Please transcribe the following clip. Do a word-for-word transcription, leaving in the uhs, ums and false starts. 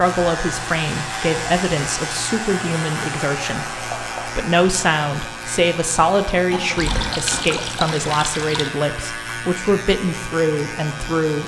struggle of his frame gave evidence of superhuman exertion, but no sound, save a solitary shriek, escaped from his lacerated lips, which were bitten through and through